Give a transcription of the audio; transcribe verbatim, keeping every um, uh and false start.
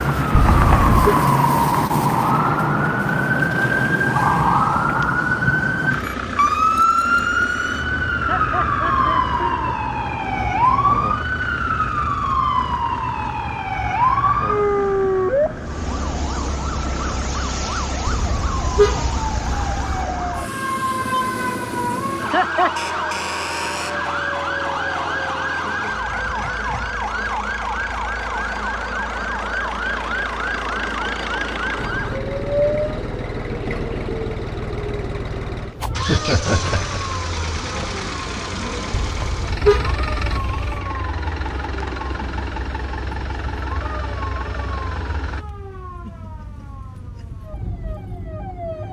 (no speech)